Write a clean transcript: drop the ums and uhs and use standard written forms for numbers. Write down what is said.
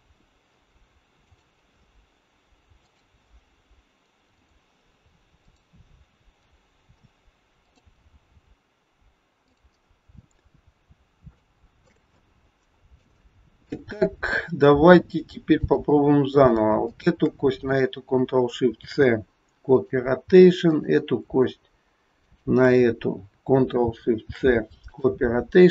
Так, давайте теперь попробуем заново. Вот эту кость на эту Ctrl-Shift-C Copy Rotation, эту кость на эту Ctrl-Shift-C Copy Rotation.